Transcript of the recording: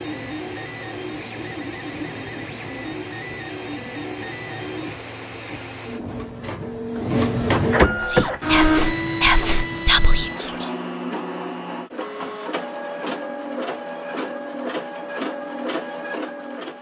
(no speech)